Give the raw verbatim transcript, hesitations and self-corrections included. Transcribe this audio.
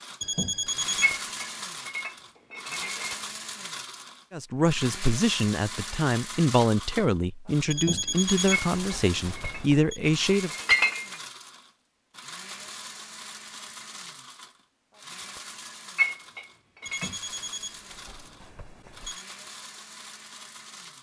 Just Russia's position at the time involuntarily introduced into their conversation either a shade of